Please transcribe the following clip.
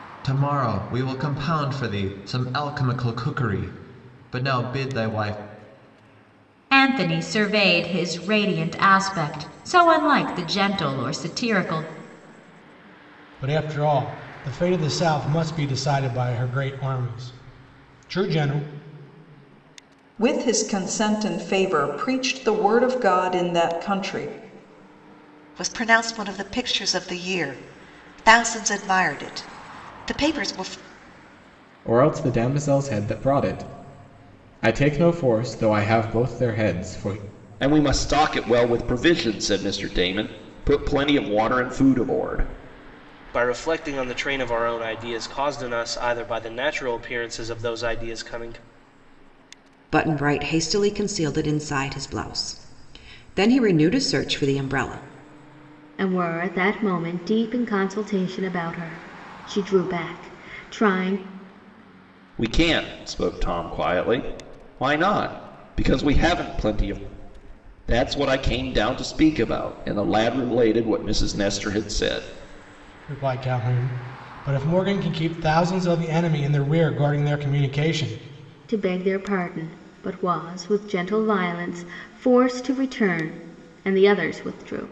Tomorrow we will compound for thee some alchemical cookery. But now bid thy wife. Anthony surveyed his radiant aspect, so unlike the gentle or satirical. But after all, the fate of the South must be decided by her great armies. True, General. With his consent and favor, preached the word of God in that country. Was pronounced one of the pictures of the year. Thousands admired it. The papers were or else the damosel's head that brought it. I take no force, though I have both their heads, for... And we must stock it well with provisions, said Mr. Damon. Put plenty of water and food aboard. By reflecting on the train of our own ideas caused in us either by the natural appearances of those ideas coming... Button-Bright hastily concealed it inside his blouse. Then he renewed his search for the umbrella. And were at that moment deep in consultation about her. She drew back, trying... We can't, spoke Tom quietly. Why not? Because we haven't plenty of... That's what I came down to speak about, and the lad related what Mrs. Nestor had said. Replied Calhoun. But if Morgan can keep thousands of the enemy in the rear guarding their communication... To beg their pardon, but was, with gentle violence, forced to return, and the others withdrew.